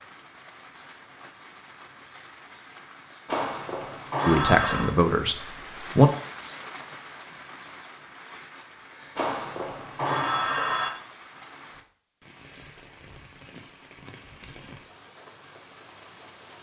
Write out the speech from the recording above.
Really taxing the voters. What?